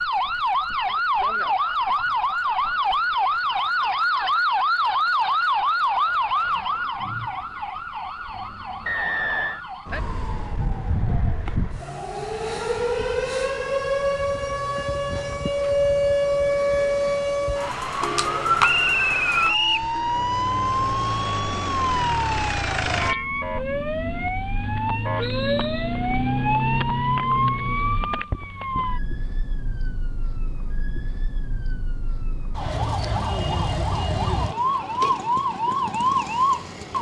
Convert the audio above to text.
(no speech)